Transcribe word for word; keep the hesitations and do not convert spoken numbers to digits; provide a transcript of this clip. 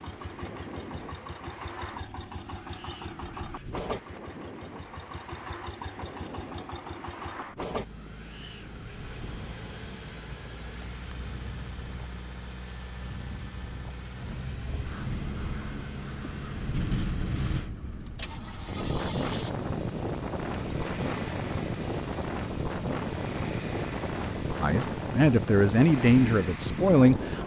And if there is any danger of it spoiling,